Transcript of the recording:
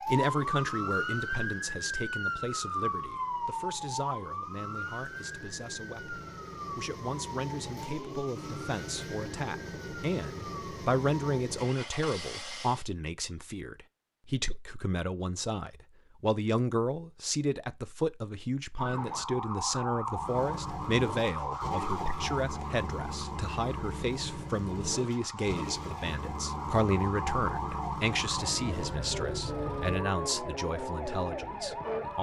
In every country where independence has taken the place of liberty, the first desire of a manly heart is to possess a weapon, which at once renders him capable of defense or attack, and, by rendering its owner terrible, often makes him feared. He took Cucumetto one side, while the young girl, seated at the foot of a huge pine that stood in the center of the forest, made a veil of her picturesque headdress to hide her face from the lascivious gaze of the bandits. Carlini returned, anxious to see his mistress, and announced the joyful intelligence.